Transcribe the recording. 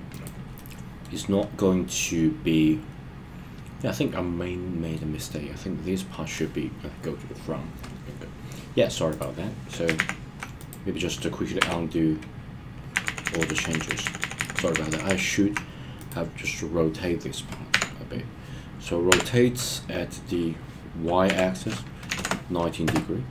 is not going to be... Yeah, I think I made a mistake. I think this part should be go to the front. Yeah, sorry about that. So maybe just to quickly undo all the changes. Sorry about that. I should have just to rotate this part a bit. So rotates at the y-axis 19 degrees.